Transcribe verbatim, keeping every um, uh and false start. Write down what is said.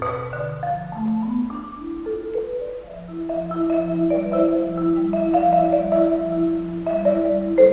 (no speech)